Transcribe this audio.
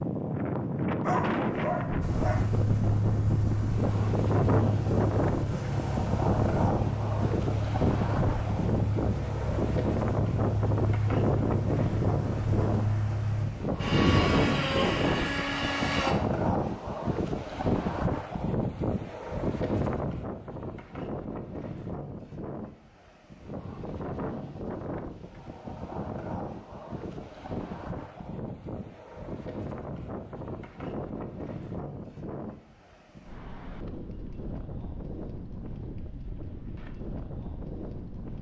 (no speech)